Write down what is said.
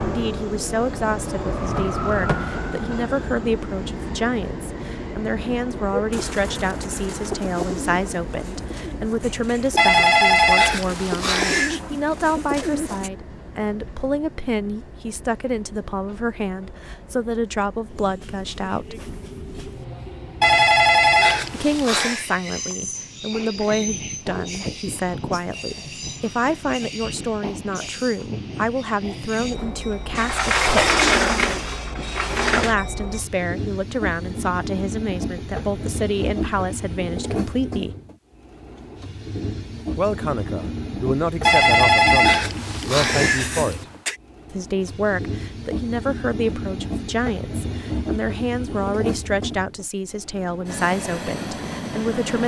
Indeed, he was so exhausted with his day's work that he never heard the approach of the giants, and their hands were already stretched out to seize his tail when his eyes opened, and with a tremendous bound he was once more beyond their reach. He knelt down by her side, and, pulling a pin, he stuck it into the palm of her hand so that a drop of blood gushed out. The king listened silently, and when the boy had done, he said quietly, "If I find that your story is not true, I will have you thrown into a cask of pitch." At last, in despair, he looked around and saw to his amazement that both the city and palace had vanished completely. "Well, Kanaka, you will not accept that offer from me. Well, thank you for it." His day's work, that he never heard the approach of the giants, and their hands were already stretched out to seize his tail when his eyes opened, and with a tremendous